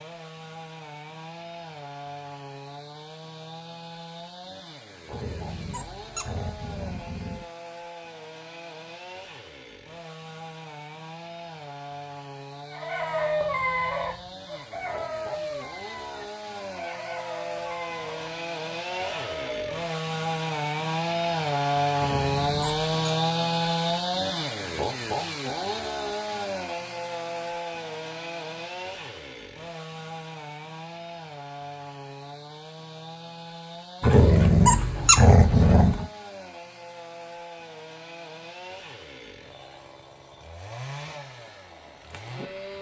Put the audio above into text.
(no speech)